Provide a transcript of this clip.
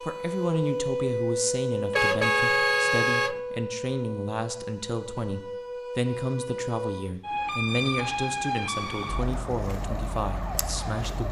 For everyone in Utopia who was sane enough to benefit, study, and training last until 20. Then comes the travel year, and many are still students until 24 or 25. Smash the